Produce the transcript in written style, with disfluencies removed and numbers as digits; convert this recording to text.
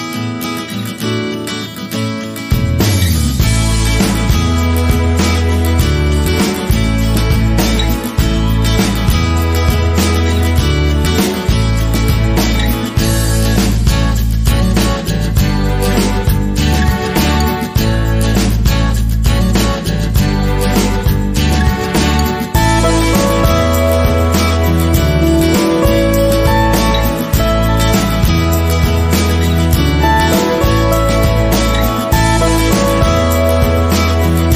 (no speech)